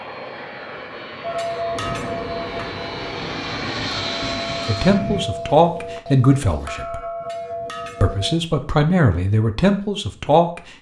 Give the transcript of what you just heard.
The temples of talk and good fellowship. Purposes, but primarily they were temples of talk